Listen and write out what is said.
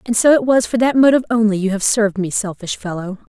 And so it was for that motive only you have served me, selfish fellow.